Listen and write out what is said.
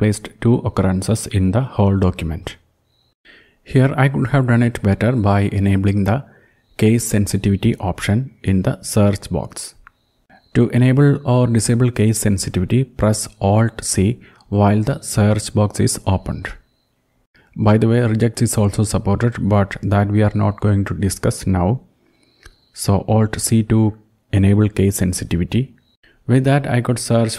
paste 2 occurrences in the whole document. Here I could have done it better by enabling the case sensitivity option in the search box. To enable or disable case sensitivity, press Alt-C while the search box is opened. By the way, regex is also supported, but that we are not going to discuss now. So Alt-C to enable case sensitivity. With that, I could search